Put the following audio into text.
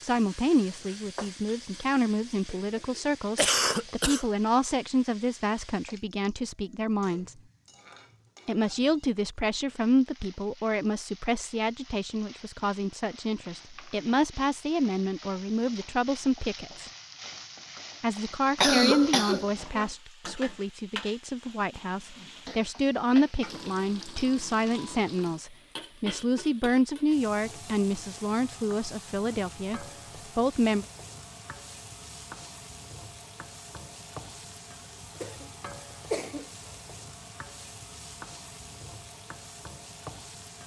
Simultaneously with these moves and counter-moves in political circles, the people in all sections of this vast country began to speak their minds. It must yield to this pressure from the people, or it must suppress the agitation which was causing such interest. It must pass the amendment or remove the troublesome pickets. As the car carrying the envoys passed swiftly through the gates of the White House, there stood on the picket line 2 silent sentinels, Miss Lucy Burns of New York and Mrs. Lawrence Lewis of Philadelphia, both members.